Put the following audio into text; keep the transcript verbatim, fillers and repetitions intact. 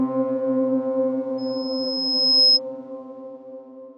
(no speech)